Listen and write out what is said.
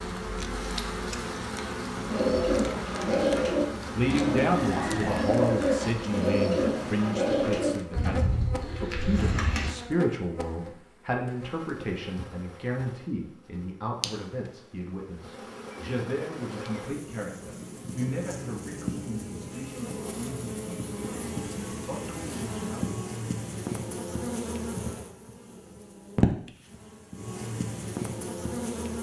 Leading downwards to the hollow, sedgy land that fringed the cliffs of the mountain. For Peter, the spiritual world had an interpretation and a guarantee in the outward events he had witnessed. Javert was a complete character. You never had a record of him.